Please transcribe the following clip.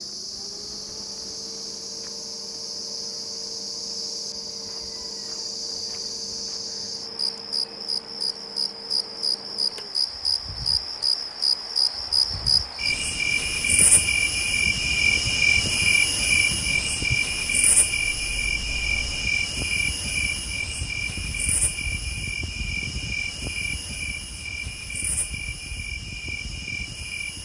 (no speech)